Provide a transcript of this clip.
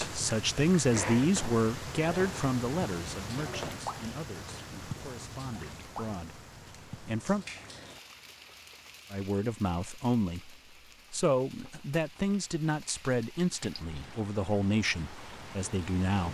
Such things as these were gathered from the letters of merchants and others who corresponded abroad, and from by word of mouth only, so that things did not spread instantly over the whole nation, as they do now.